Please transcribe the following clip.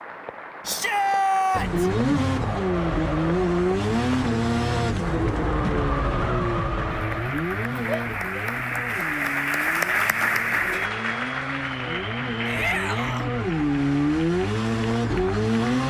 (no speech)